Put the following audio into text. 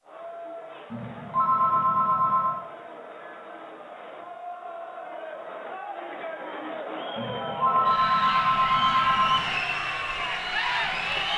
(no speech)